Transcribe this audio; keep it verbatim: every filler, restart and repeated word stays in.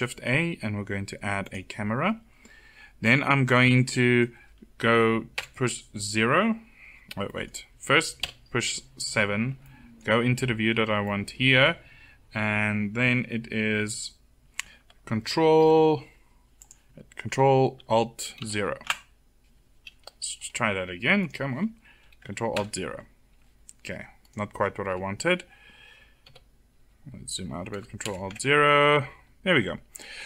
Shift A, and we're going to add a camera. Then I'm going to go push zero. Wait, wait. First push seven. Go into the view that I want here, and then it is Control Control Alt zero. Let's try that again. Come on. Control Alt zero. Okay, not quite what I wanted. Let's zoom out a bit. Control Alt zero. There we go.